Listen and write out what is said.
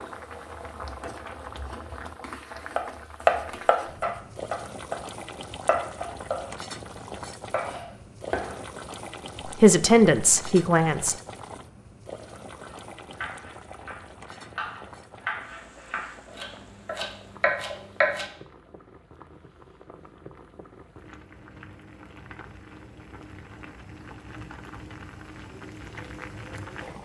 His attendants, he glanced.